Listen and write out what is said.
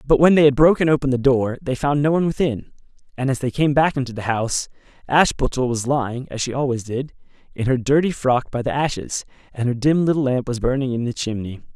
But when they had broken open the door, they found no one within, and as they came back into the house, Ashbuttel was lying, as she always did, in her dirty frock by the ashes, and her dim little lamp was burning in the chimney.